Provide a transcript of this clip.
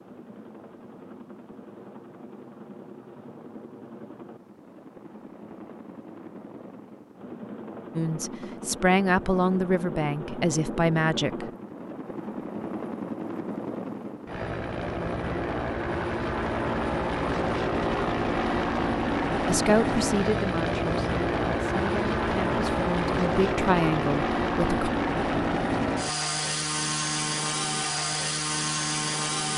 Sprang up along the riverbank as if by magic. A scout preceded the marchers. Suddenly, the camp was formed in a big triangle with a